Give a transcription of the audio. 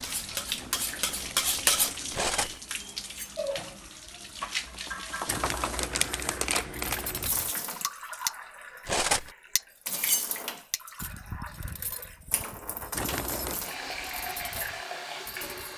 (no speech)